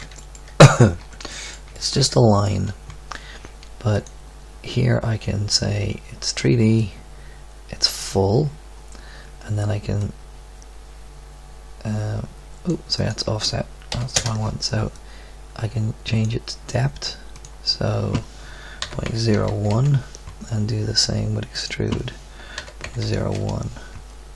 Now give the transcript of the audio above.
It's just a line, but here I can say it's 3D, it's full, and then I can sorry, that's offset, that's the wrong one, so I can change its depth, so 0.01, and do the same with extrude, 0.1.